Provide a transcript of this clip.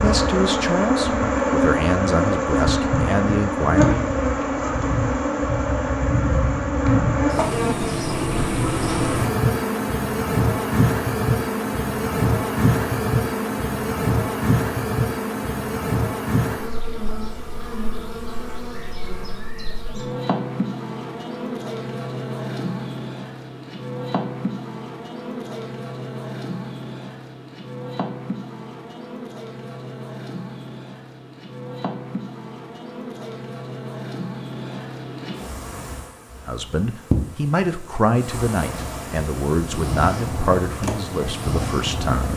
Yes, dearest Charles, with her hands on his breast, and the inquiry. Husband, he might have cried to the night, and the words would not have parted from his lips for the first time.